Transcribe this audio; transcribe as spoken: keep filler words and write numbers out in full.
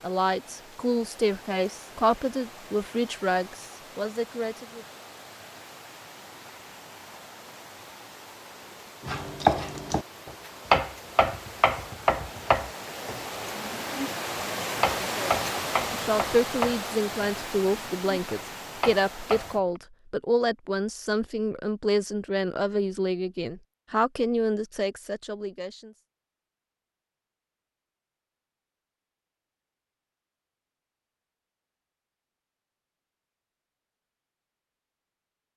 A light, cool staircase, carpeted with rich rugs, was decorated with felt perfectly disinclined to pull off the blanket, get up, get cold, but all at once something unpleasant ran over his leg again. How can you undertake such obligations?